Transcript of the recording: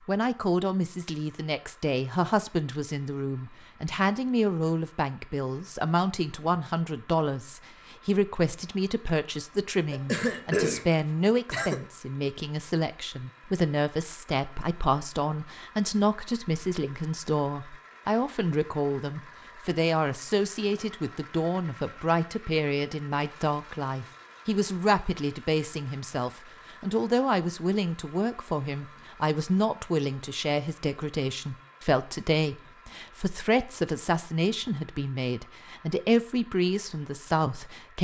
When I called on Mrs. Lee the next day, her husband was in the room, and handing me a roll of bank bills amounting to $100, he requested me to purchase the trimmings and to spare no expense in making a selection. With a nervous step I passed on and knocked at Mrs. Lincoln's door. I often recall them, for they are associated with the dawn of a brighter period in my dark life. He was rapidly debasing himself, and although I was willing to work for him, I was not willing to share his degradation, felt today, for threats of assassination had been made, and every breeze from the south